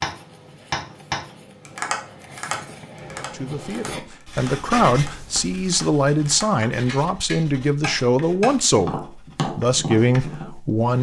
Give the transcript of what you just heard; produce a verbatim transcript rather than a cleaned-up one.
to the theater, and the crowd sees the lighted sign and drops in to give the show the once-over, thus giving one